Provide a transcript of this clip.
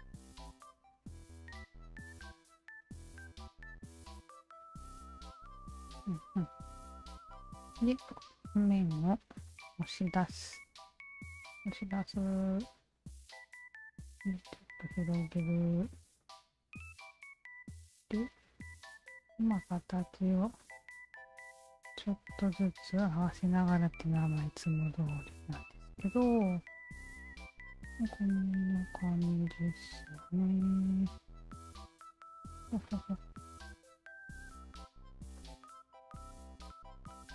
で、面を押し出す。ちょっと広げる。で、形をちょっとずつ合わせながらっていうのはいつも通りなんですけど、こんな感じですよね。